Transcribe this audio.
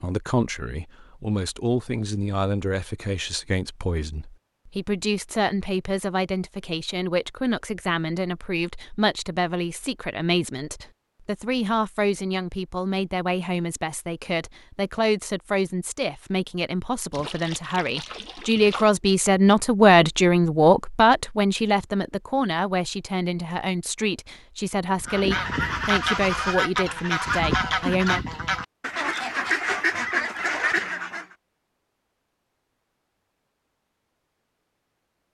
On the contrary, almost all things in the island are efficacious against poison. He produced certain papers of identification which Quinnox examined and approved, much to Beverly's secret amazement. The 3 half-frozen young people made their way home as best they could. Their clothes had frozen stiff, making it impossible for them to hurry. Julia Crosby said not a word during the walk, but when she left them at the corner where she turned into her own street, she said huskily, "Thank you both for what you did for me today. I owe my..."